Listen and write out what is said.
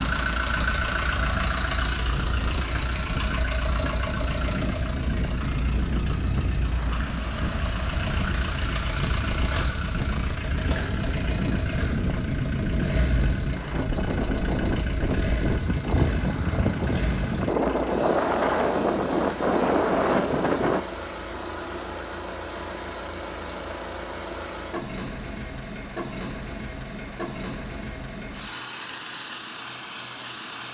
(no speech)